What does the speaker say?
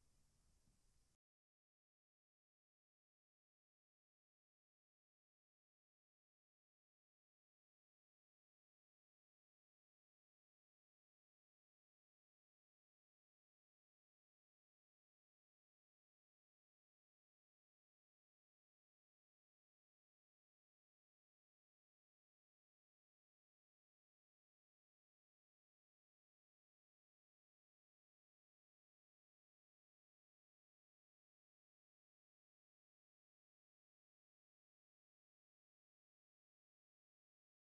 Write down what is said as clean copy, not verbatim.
(no speech)